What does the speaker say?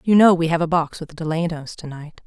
You know we have a box with the Delanos tonight.